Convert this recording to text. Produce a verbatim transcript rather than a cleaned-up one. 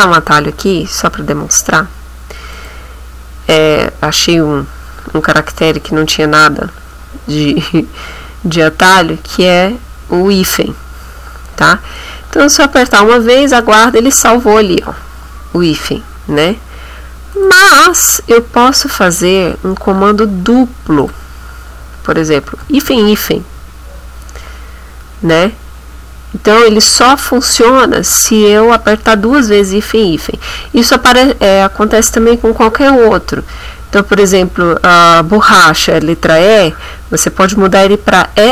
um atalho aqui, só para demonstrar. É, achei um, um caractere que não tinha nada de, de atalho, que é o hífen, tá? Então, se eu apertar uma vez, aguarda, ele salvou ali, ó, o hífen, né? Mas eu posso fazer um comando duplo, por exemplo, hífen hífen, né? Então ele só funciona se eu apertar duas vezes hífen hífen. Isso apare é, acontece também com qualquer outro. Então, por exemplo, a borracha, a letra E, você pode mudar ele para E